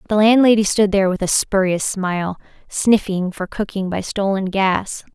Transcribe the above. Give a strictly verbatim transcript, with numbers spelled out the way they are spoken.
The landlady stood there with a spurious smile, sniffing for cooking by stolen gas.